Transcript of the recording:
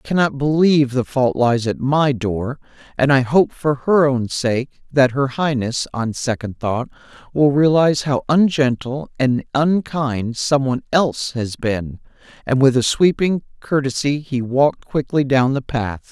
cannot believe the fault lies at my door, and I hope for her own sake that Her Highness, on second thought, will realize how ungentle and unkind someone else has been." And with a sweeping courtesy he walked quickly down the path.